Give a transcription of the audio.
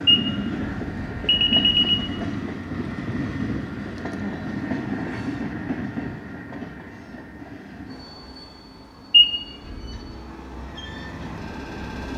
(no speech)